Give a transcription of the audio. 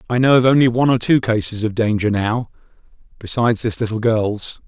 I know of only 1 or 2 cases of danger now, besides this little girl's.